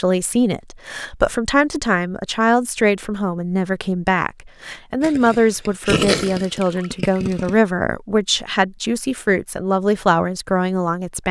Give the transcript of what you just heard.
actually seen it. But from time to time, a child strayed from home and never came back. And then mothers would forbid the other children to go near the river, which had juicy fruits and lovely flowers growing along its banks.